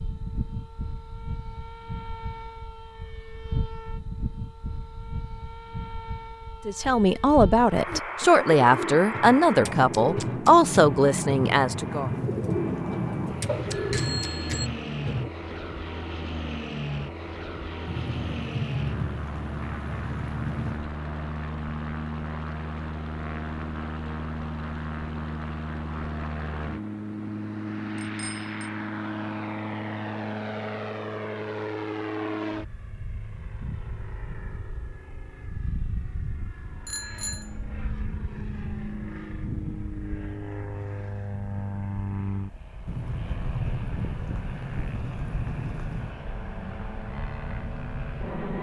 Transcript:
to tell me all about it. Shortly after, another couple, also glistening as to Garth.